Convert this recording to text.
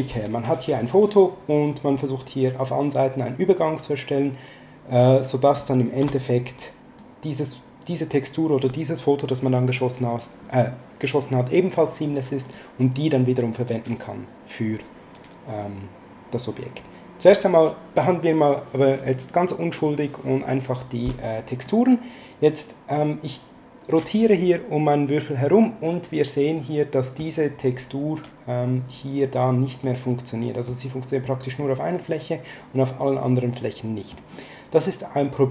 Man hat hier ein Foto und man versucht hier auf allen Seiten einen Übergang zu erstellen, sodass dann im Endeffekt diese Textur oder dieses Foto, das man dann geschossen hat, ebenfalls seamless ist und die dann wiederum verwenden kann für das Objekt. Zuerst einmal behandeln wir mal aber jetzt ganz unschuldig und einfach die Texturen. Jetzt, ich rotiere hier um meinen Würfel herum und wir sehen hier, dass diese Textur hier da nicht mehr funktioniert. Also sie funktioniert praktisch nur auf einer Fläche und auf allen anderen Flächen nicht. Das ist ein Problem.